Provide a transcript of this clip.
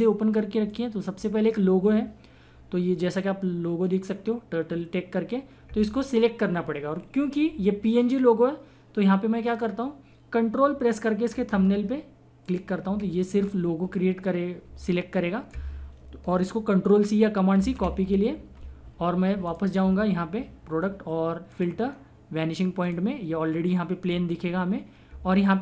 Open करके रखी है। तो सबसे पहले एक लोगो है, तो ये जैसा कि आप लोगो देख सकते हो टर्टल टेक करके, तो इसको सिलेक्ट करना पड़ेगा। और क्योंकि ये PNG लोगो है तो यहाँ पे मैं क्या करता हूँ, कंट्रोल प्रेस करके इसके थंबनेल पे क्लिक करता हूँ, तो ये सिर्फ लोगो सिलेक्ट करेगा। और इसको कंट्रोल C या कमांड C कॉपी के लिए, और मैं वापस जाऊँगा यहाँ पे प्रोडक्ट और फिल्टर वैनिशिंग पॉइंट में, ये ऑलरेडी यहाँ पे प्लेन दिखेगा हमें, और यहाँ